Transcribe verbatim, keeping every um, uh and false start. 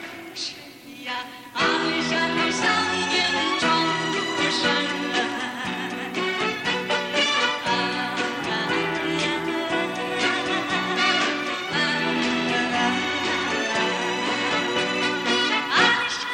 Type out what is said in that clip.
(no speech)